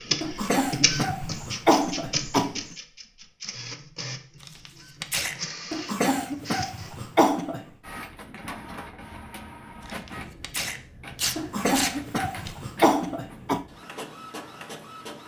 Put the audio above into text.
(no speech)